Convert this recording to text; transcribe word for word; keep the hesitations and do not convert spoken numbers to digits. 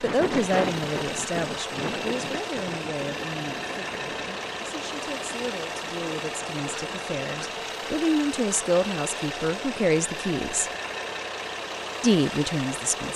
But though presiding over the establishment, it is rather in the way of a unique figure, since she takes little to do with its domestic affairs, leaving them to a skilled housekeeper who carries the keys. "Deed," returns the spinster.